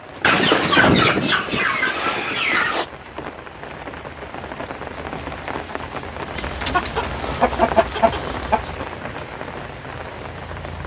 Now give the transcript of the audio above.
(no speech)